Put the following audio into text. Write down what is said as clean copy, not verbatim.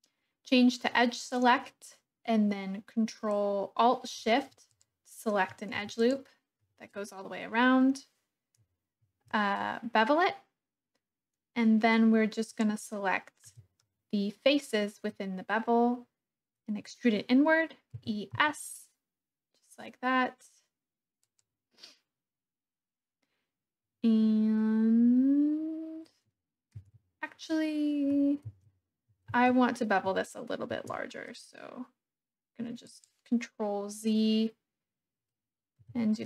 Change to edge select, and then Control Alt Shift, select an edge loop that goes all the way around. Bevel it, and then we're just going to select the faces within the bevel and extrude it inward, ES, just like that. And actually, I want to bevel this a little bit larger, so I'm going to just Control Z and do